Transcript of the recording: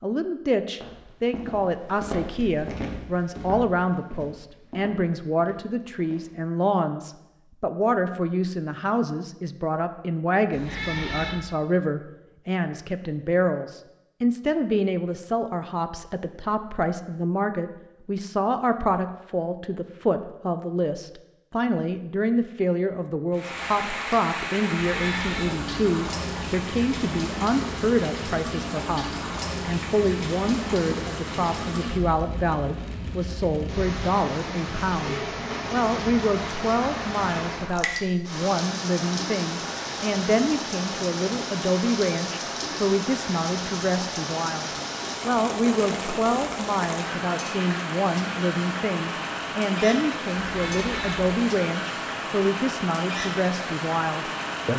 A little ditch, they call it acequia, runs all around the post, and brings water to the trees and lawns, but water for use in the houses is brought up in wagons from the Arkansas River, and is kept in barrels. Instead of being able to sell our hops at the top price of the market, we saw our product fall to the foot of the list. Finally, during the failure of the world's hop crop in the year 1882, there came to be unheard of prices for hops, and fully 1/3 of the crop of the Puyallup Valley was sold for $1 a pound. Well, we rode 12 miles without seeing one living thing, and then we came to a little adobe ranch where we dismounted to rest a while. Well, we rode 12 miles without seeing one living thing, and then we came to a little adobe ranch where we dismounted to rest a while.